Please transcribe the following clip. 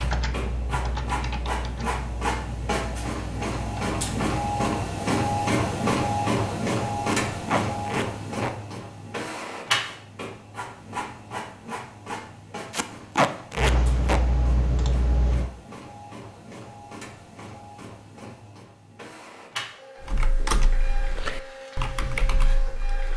(no speech)